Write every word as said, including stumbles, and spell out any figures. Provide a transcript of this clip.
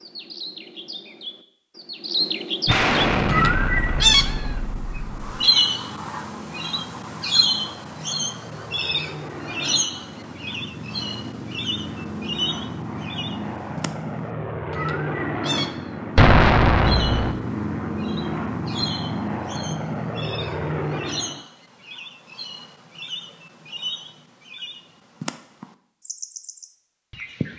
(no speech)